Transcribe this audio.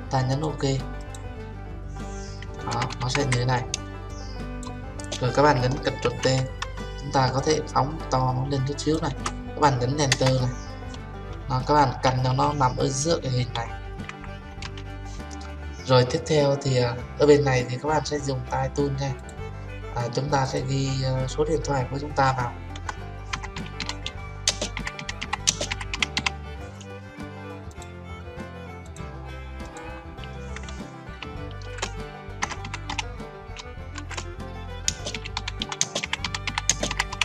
ta nhấn OK. Đó, nó sẽ như thế này. Rồi các bạn nhấn Ctrl T, chúng ta có thể phóng to nó lên chút xíu này. Các bạn nhấn Enter này. Đó, các bạn cần cho nó nằm ở giữa cái hình này. Rồi tiếp theo thì ở bên này thì các bạn sẽ dùng Type Tool nha. Chúng ta sẽ ghi số điện thoại của chúng ta vào.